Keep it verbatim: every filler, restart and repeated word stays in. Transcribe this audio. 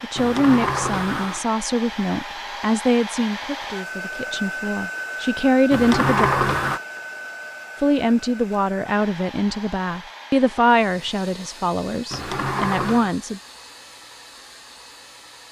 The children mixed some in a saucer with milk, as they had seen Cook do for the kitchen floor. She carried it into the book, fully emptied the water out of it into the bath. "See the fire!" shouted his followers, and at once